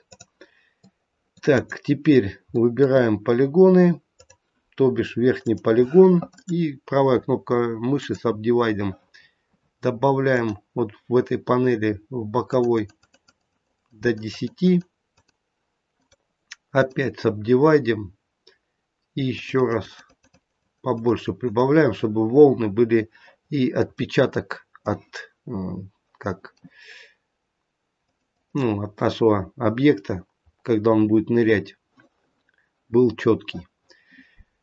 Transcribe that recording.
Так, теперь выбираем полигоны, то бишь верхний полигон, и правая кнопка мыши с Subdivide. Добавляем вот в этой панели в боковой до 10. Опять Subdivide. И еще раз побольше прибавляем, чтобы волны были и отпечаток от нашего объекта, когда он будет нырять, был четкий.